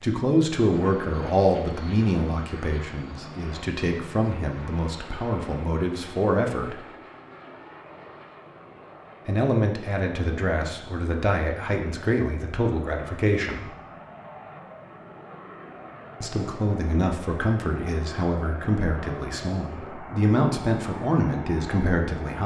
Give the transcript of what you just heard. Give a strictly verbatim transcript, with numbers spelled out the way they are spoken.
To close to a worker all but the menial occupations is to take from him the most powerful motives for effort. An element added to the dress or to the diet heightens greatly the total gratification. Still, clothing enough for comfort is, however, comparatively small. The amount spent for ornament is comparatively high.